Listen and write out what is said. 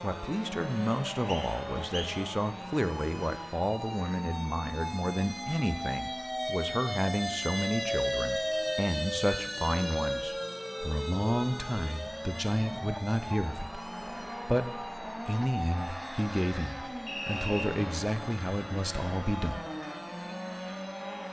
What pleased her most of all was that she saw clearly what all the women admired more than anything was her having so many children, and such fine ones. For a long time the giant would not hear of it, but in the end he gave in and told her exactly how it must all be done.